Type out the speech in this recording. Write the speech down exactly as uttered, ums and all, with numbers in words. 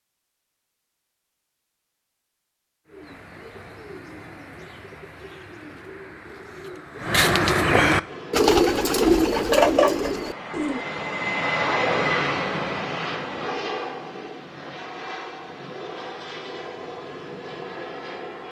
(no speech)